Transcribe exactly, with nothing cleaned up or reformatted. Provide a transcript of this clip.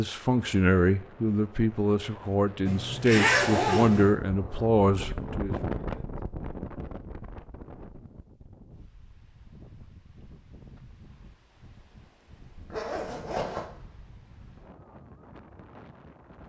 This functionary, who the people escort in state with wonder and applause to his